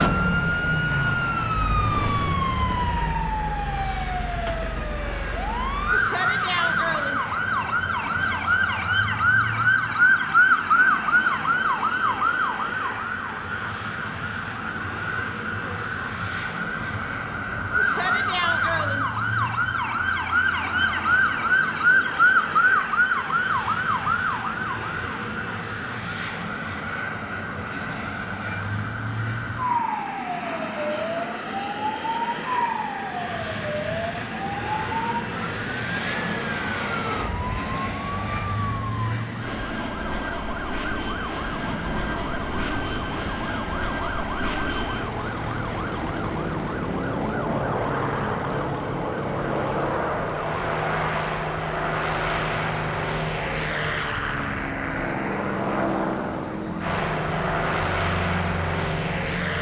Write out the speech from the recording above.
(no speech)